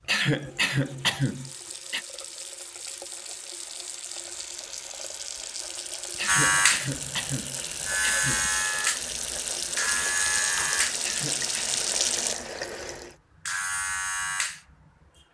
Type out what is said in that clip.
(no speech)